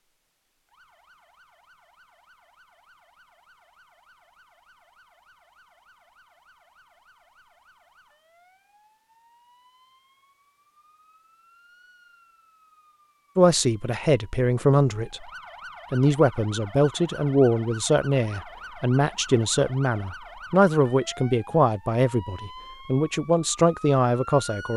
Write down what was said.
What do I see but a head appearing from under it? And these weapons are belted and worn with a certain air, and matched in a certain manner, neither of which can be acquired by everybody, and which at once strike the eye of a Cossack or